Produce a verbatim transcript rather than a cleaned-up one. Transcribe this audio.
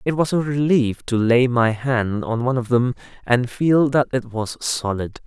It was a relief to lay my hand on one of them and feel that it was solid.